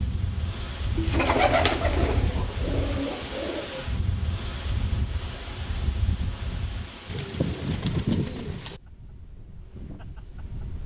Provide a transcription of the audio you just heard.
(no speech)